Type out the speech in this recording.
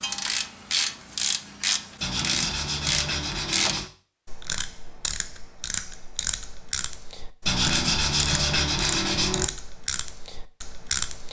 (no speech)